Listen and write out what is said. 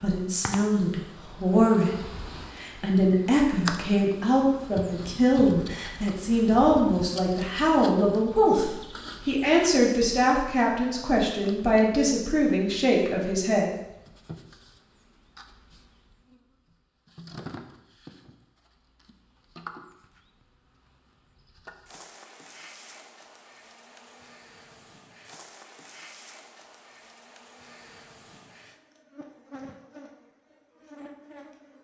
but it sounded horrid, and an echo came out from the kiln that seemed almost like the howl of a wolf. He answered the staff captain's question by a disapproving shake of his head.